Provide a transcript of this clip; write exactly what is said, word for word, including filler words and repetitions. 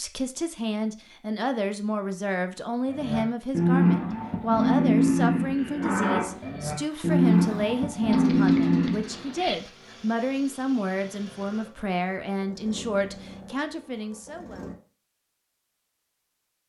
kissed his hand, and others, more reserved, only the hem of his garment, while others, suffering from disease, stooped for him to lay his hands upon him, which he did, muttering some words in form of prayer, and, in short, counterfeiting so well